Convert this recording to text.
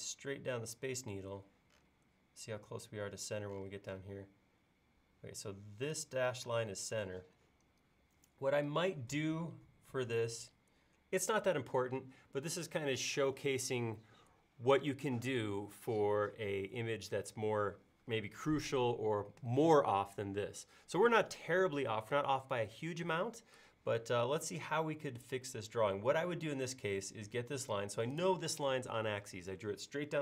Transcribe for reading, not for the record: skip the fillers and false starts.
straight down the Space Needle. See how close we are to center when we get down here. Okay, so this dashed line is center. What I might do for this, it's not that important, but this is kind of showcasing what you can do for an image that's more maybe crucial or more off than this. So we're not terribly off, we're not off by a huge amount, but let's see how we could fix this drawing. What I would do in this case is get this line, so I know this line's on axis. I drew it straight down